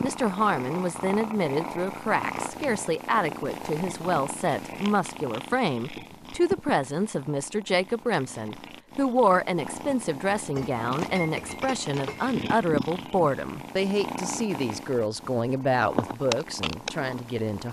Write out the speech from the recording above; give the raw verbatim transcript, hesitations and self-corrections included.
Mister Harmon was then admitted through a crack scarcely adequate to his well-set, muscular frame to the presence of Mister Jacob Remsen, who wore an expensive dressing gown and an expression of unutterable boredom. They hate to see these girls going about with books and trying to get into